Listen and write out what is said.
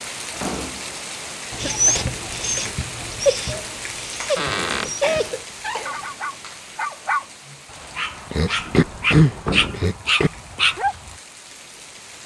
(no speech)